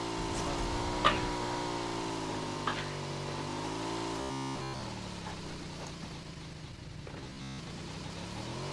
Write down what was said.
(no speech)